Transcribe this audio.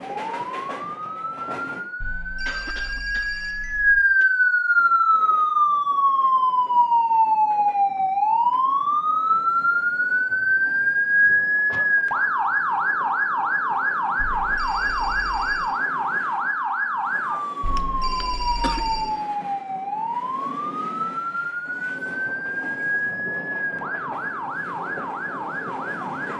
(no speech)